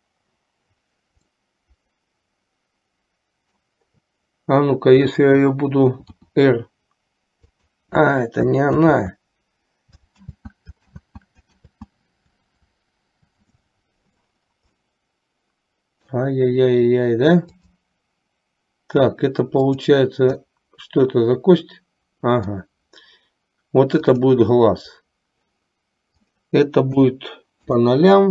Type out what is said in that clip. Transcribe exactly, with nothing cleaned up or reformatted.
А ну-ка, если я ее буду R. А, это не она. Ай-яй-яй-яй, да? Так, это получается, что это за кость? Ага. Вот это будет глаз. Это будет по нолям.